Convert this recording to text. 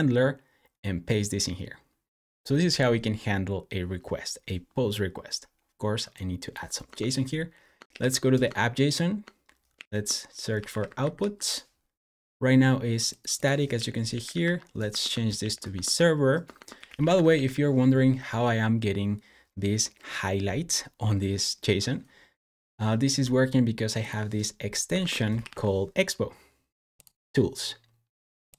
handler and paste this in here. So this is how we can handle a request, a post request. Of course, I need to add some JSON here. Let's go to the app.json. Let's search for outputs. Right now is static, as you can see here. Let's change this to be server. And by the way, if you're wondering how I am getting these highlights on this JSON, this is working because I have this extension called Expo Tools.